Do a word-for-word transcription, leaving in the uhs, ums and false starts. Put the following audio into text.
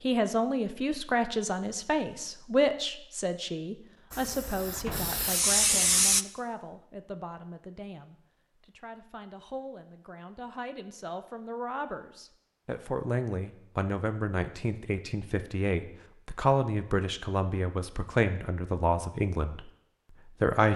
He has only a few scratches on his face, which, said she, I suppose he got by grappling among the gravel at the bottom of the dam, to try to find a hole in the ground to hide himself from the robbers. At Fort Langley, on November nineteenth, eighteen fifty-eight, the colony of British Columbia was proclaimed under the laws of England. Their